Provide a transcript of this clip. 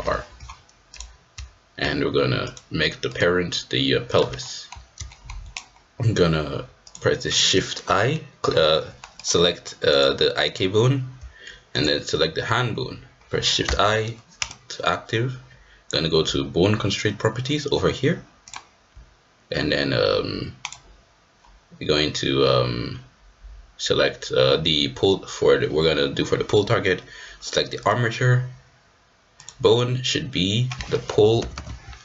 are. And we're gonna make the parent the pelvis. I'm gonna press the Shift I, select the IK bone, and then select the hand bone. Press Shift I to active. Gonna go to bone constraint properties over here, and then we're going to select the pull for the, we're gonna do for the pull target. Select the armature. Bone should be the pull